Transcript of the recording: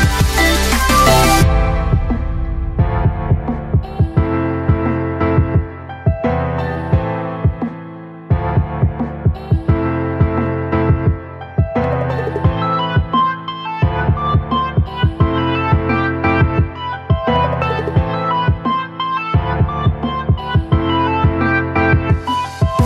(no speech)